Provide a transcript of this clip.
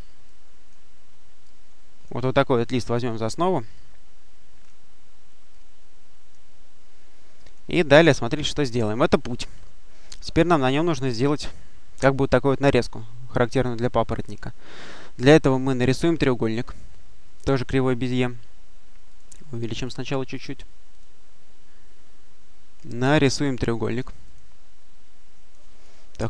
Вот такой вот лист возьмем за основу. И далее смотрите, что сделаем. Это путь. Теперь нам на нем нужно сделать как бы вот такую вот нарезку, характерную для папоротника. Для этого мы нарисуем треугольник. Тоже кривой Безье. Увеличим сначала чуть-чуть. Нарисуем треугольник.